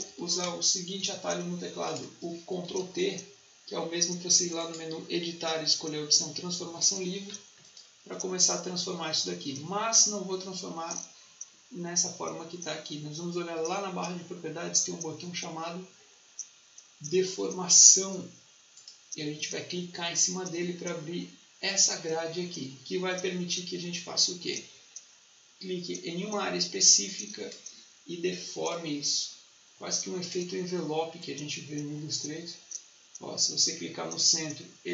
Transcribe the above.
usar o seguinte atalho no teclado, o Ctrl T, que é o mesmo que você ir lá no menu editar e escolher a opção transformação livre, para começar a transformar isso daqui. Mas não vou transformar nessa forma que está aqui. Nós vamos olhar lá na barra de propriedades, tem um botão chamado deformação. E a gente vai clicar em cima dele para abrir essa grade aqui, que vai permitir que a gente faça o quê? Clique em uma área específica e deforme isso. Quase que um efeito envelope que a gente vê no Illustrator. Ó, se você clicar no centro,